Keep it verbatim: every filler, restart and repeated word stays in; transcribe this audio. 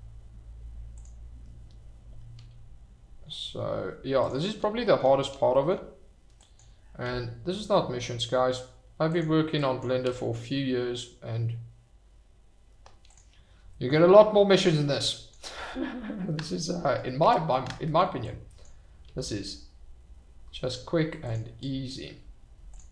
So yeah, this is probably the hardest part of it. And this is not missions, guys. I've been working on Blender for a few years and you get a lot more missions than this. This is, uh, in my, my in my opinion, this is just quick and easy.